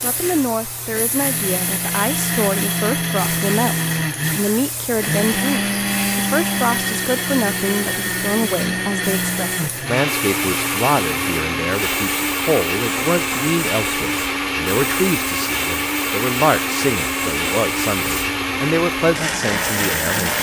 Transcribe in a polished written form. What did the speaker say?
Up in the north, there is an idea that the ice stored in the first frost will melt, and the meat cured then too. The first frost is good for nothing but to be thrown away, as they express it. Landscape was rotted here and there with heaps of coal. It was green elsewhere, and there were trees to see, and there were larks singing, though it was Sunday, and there were pleasant scents in the air.